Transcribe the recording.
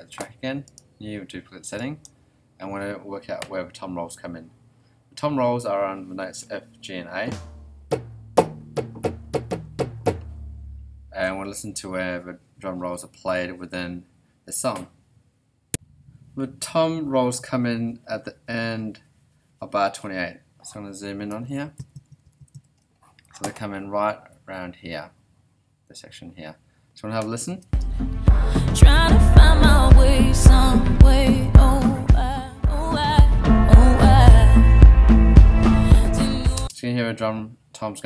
the track again, new duplicate setting, and I want to work out where the tom rolls come in. The tom rolls are on the notes F, G, and A. And I want to listen to where the drum rolls are played within the song. The tom rolls come in at the end of bar 28. So I'm going to zoom in on here. So they come in right around here, this section here. So I'm going to have a listen. Trying to find my way some way. So you can hear a drum toms